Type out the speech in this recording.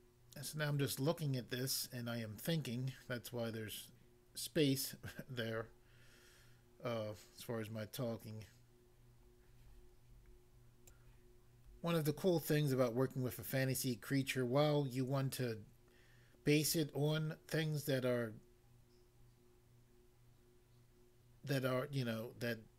So now I'm just looking at this and I am thinking. That's why there's space there as far as my talking. One of the cool things about working with a fantasy creature, while you want to base it on things that